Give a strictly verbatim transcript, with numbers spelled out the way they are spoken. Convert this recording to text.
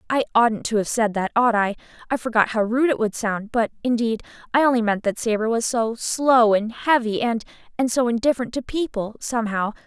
I oughtn't to have said that, ought I? I forgot how rude it would sound, but, indeed, I only meant that Saber was so slow and heavy and, and so indifferent to people, somehow,